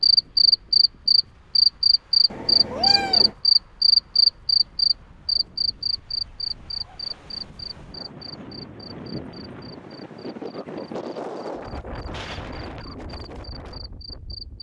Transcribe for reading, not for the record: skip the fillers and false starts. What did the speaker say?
(no speech)